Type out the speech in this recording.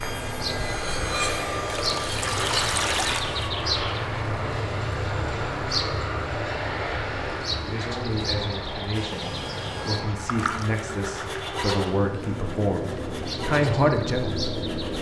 There's only a nation who conceived Nexus for the work he performed. Kind-hearted gentleman,